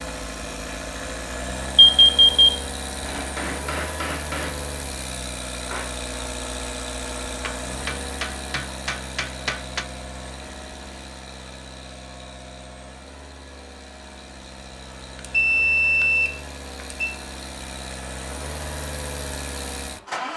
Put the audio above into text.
(no speech)